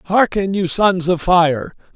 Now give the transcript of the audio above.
Hearken, you sons of fire!